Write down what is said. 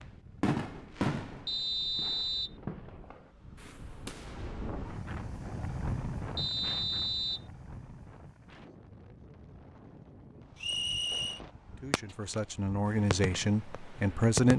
For such an organization, and President